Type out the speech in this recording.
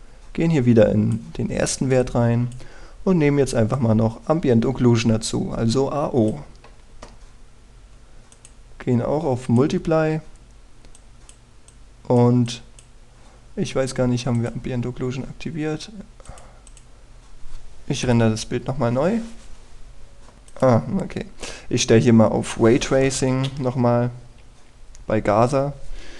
gehen hier wieder in den ersten Wert rein und nehmen jetzt einfach mal noch Ambient Occlusion dazu, also AO. Gehen auch auf Multiply und ich weiß gar nicht, haben wir Ambient Occlusion aktiviert? Ich rendere das Bild nochmal neu. Okay. Ich stelle hier mal auf Raytracing nochmal bei Gaza.